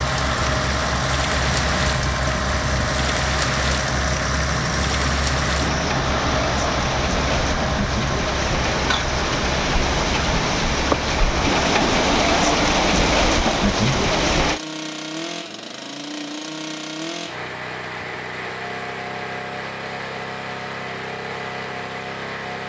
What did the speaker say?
(no speech)